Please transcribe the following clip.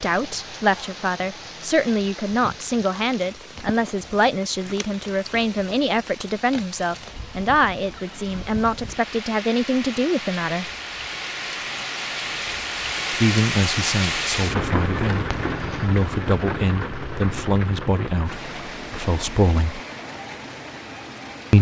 Doubt? Laughed her father. Certainly you could not, single-handed, unless his politeness should lead him to refrain from any effort to defend himself, and I, it would seem, am not expected to have anything to do with the matter. Even as he sank, Salter fired again. Milford doubled in, then flung his body out, fell sprawling.